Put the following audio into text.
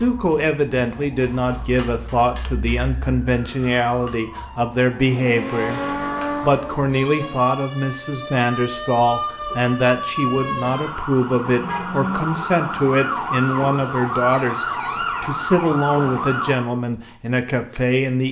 Zuko evidently did not give a thought to the unconventionality of their behavior, but Cornelie thought of Mrs. van der Staal and that she would not approve of it or consent to it in one of her daughters to sit alone with a gentleman in a cafe in the